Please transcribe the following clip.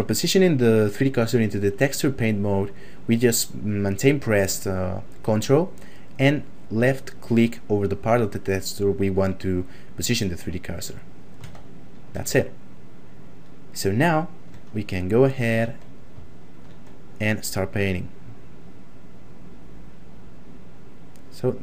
Positioning the 3D cursor into the texture paint mode, we just maintain pressed Ctrl and left click over the part of the texture we want to position the 3D cursor. That's it. So now we can go ahead and start painting. So